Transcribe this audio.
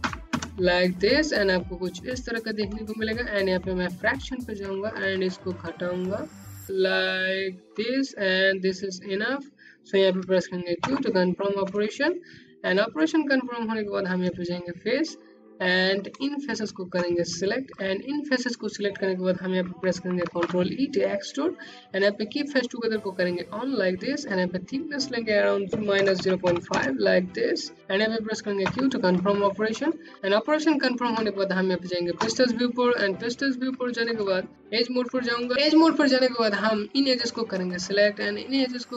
Like this and आपको कुछ इस तरह का देखने को मिलेगा। एंड यहाँ पे मैं फ्रैक्शन पे जाऊंगा एंड इसको घटाऊंगा like this and this is enough. सो यहाँ पे प्रेस करेंगे Q to confirm operation and operation confirm होने के बाद हम यहाँ पे जाएंगे फेस एंड इन फेसेस को करेंगे सिलेक्ट एंड इन फेसेस को सिलेक्ट करने के बाद हम यहाँ पे प्रेस करेंगे Ctrl E to extrude and यहाँ पे कीप फेस टुगेदर को करेंगे ऑन लाइक दिस एंड यहाँ पे थिकनेस लेंगे अराउंड -0.5 लाइक दिस एंड यहाँ पे प्रेस करेंगे Q to confirm operation and operation confirm होने के बाद हम यहाँ पे जाएंगे पिस्टल्स व्यू पर एंड पिस्टल्स व्यू पर जाने के बाद एज मोड पर जाऊंगा। एज मोड पर जाने के बाद हम इन एजेस को करेंगे सिलेक्ट एंड इन एजेस को